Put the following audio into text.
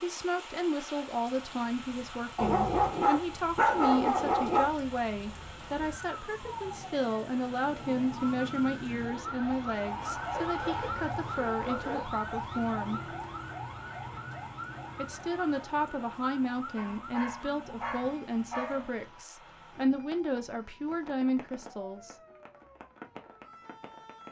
He smoked and whistled all the time he was working, and he talked to me in such a jolly way that I sat perfectly still and allowed him to measure my ears and my legs so that he could cut the fur into the proper form. It stood on the top of a high mountain and is built of gold and silver bricks, and the windows are pure diamond crystals.